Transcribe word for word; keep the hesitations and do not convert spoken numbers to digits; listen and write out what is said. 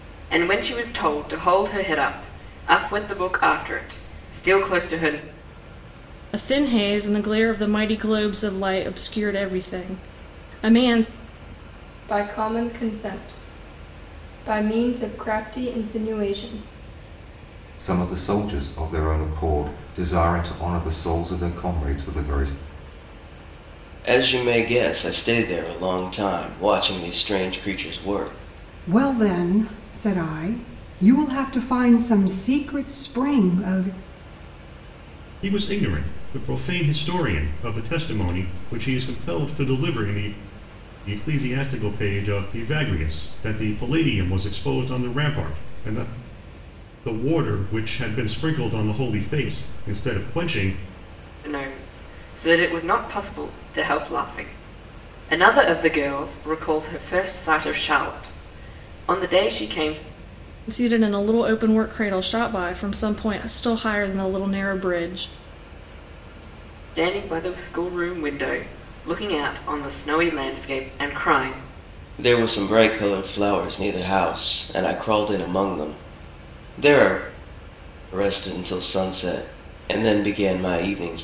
And when she was told to hold her head up, up went the book after it, still close to her. A thin haze and the glare of the mighty globes of light obscured everything. A man, by common consent, by means of crafty insinuations. Some of the soldiers, of their own accord, desiring to honor the souls of their comrades with the very... As you may guess, I stayed there a long time, watching these strange creatures work. Well then, said I, you will have to find some secret spring of... He was ignorant, the profane historian, of the testimony which he is compelled to deliver in the, the ecclesiastical page of Evagrius, that the Palladium was exposed on the rampart, and that the water which had been sprinkled on the holy face, instead of quenching the nose, so that it was not possible to help laughing. Another of the girls recalls her first sight of Charlotte. On the day she came seated in a little open-work cradle shot by from some point still higher than the little narrow bridge. Standing by the schoolroom window, looking out on the snowy landscape and crying. There were some bright-colored flowers near the house, and I crawled in among them. There I rested until sunset, and then began my evening's